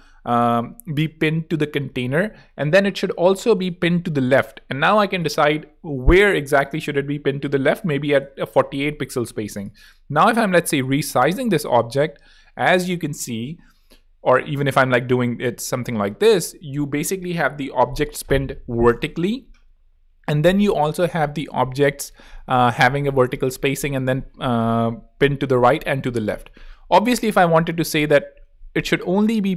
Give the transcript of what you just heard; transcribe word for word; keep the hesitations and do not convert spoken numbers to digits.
um, be pinned to the container, and then it should also be pinned to the left. And now I can decide where exactly should it be pinned to the left, maybe at a forty-eight pixel spacing. Now if I'm, let's say, resizing this object, as you can see, or even if I'm like doing it something like this, you basically have the objects pinned vertically. And then you also have the objects uh, having a vertical spacing and then uh, pinned to the right and to the left. Obviously, if I wanted to say that it should only be